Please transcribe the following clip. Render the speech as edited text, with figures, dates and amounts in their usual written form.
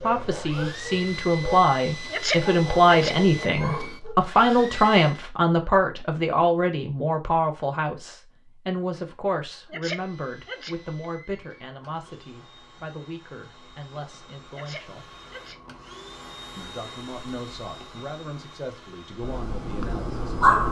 Prophecy seemed to imply, if it implied anything, a final triumph on the part of the already more powerful house, and was of course remembered with the more bitter animosity by the weaker and less influential. Dr. Martineau sought, rather unsuccessfully, to go on with the analysis.